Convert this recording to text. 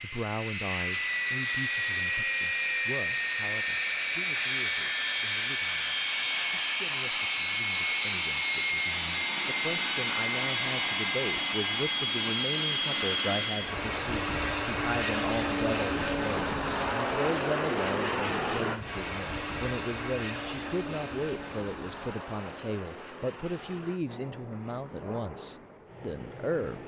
The brow and eyes, so beautiful in the picture, were, however, still agreeable in the living room. Such generosity lingered anywhere it was known. The question I now had to debate was which of the remaining couples I had to pursue. He tied them all together with a rope, and drove them away until he came to admit. When it was ready, she could not wait till it was put upon a table, but put a few leaves into her mouth at once. An herb